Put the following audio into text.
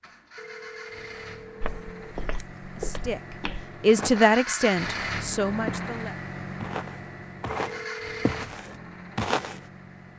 stick is to that extent so much the less